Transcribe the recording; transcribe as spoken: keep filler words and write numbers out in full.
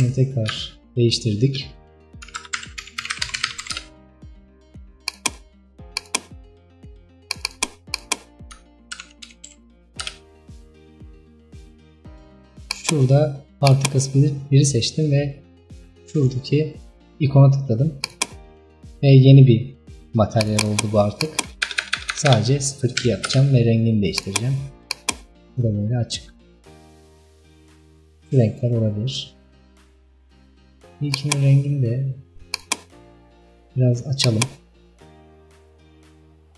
Şimdi tekrar değiştirdik. Şurada Particles biri seçtim ve şuradaki ikona tıkladım. Ve yeni bir materyal oldu bu artık. Sadece sıfır iki yapacağım ve rengini değiştireceğim. Bu da böyle açık. Şu renkler olabilir. İlkinin rengini de biraz açalım.